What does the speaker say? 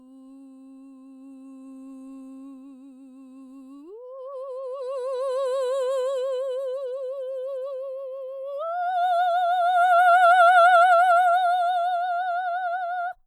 (no speech)